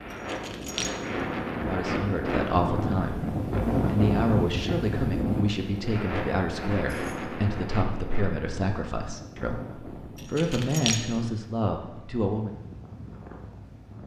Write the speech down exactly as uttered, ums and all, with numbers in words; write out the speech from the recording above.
Odyssey heard that awful time, and the hour was surely coming when we should be taken to the outer square, and to the top of the pyramid of sacrifice. For if a man tells his love to a woman,